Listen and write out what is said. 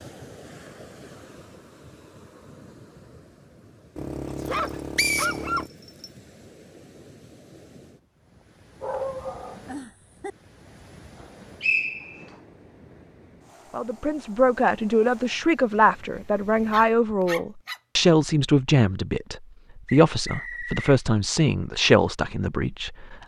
While the prince broke out into another shriek of laughter that rang high over all. Shell seems to have jammed a bit. The officer, for the first time seeing the shell stuck in the breech,